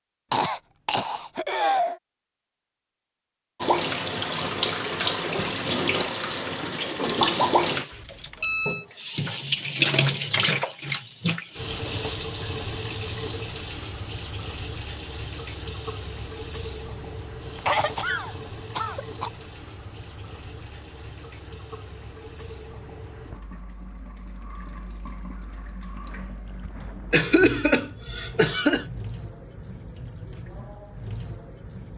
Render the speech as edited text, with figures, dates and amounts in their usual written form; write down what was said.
(no speech)